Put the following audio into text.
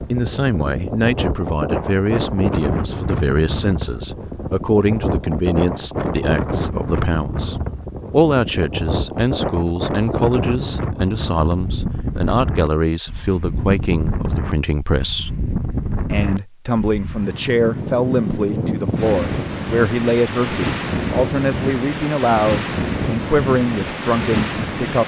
In the same way, nature provided various mediums for the various senses, according to the convenience of the acts of the powers. All our churches and schools and colleges and asylums and art galleries feel the quaking of the printing press. And, tumbling from the chair, fell limply to the floor, where he lay at her feet, alternately weeping aloud and quivering with drunken, hiccup